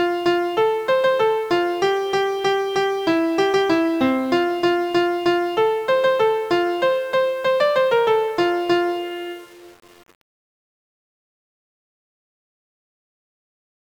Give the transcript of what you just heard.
(no speech)